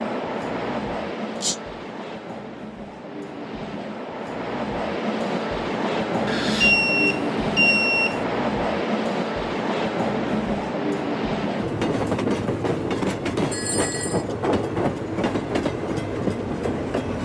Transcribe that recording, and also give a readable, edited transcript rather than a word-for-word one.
(no speech)